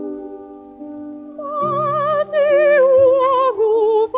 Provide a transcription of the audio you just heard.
(no speech)